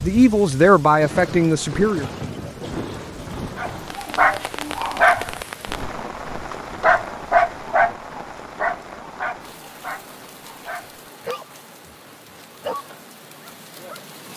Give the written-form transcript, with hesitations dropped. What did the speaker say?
the evils thereby affecting the superior.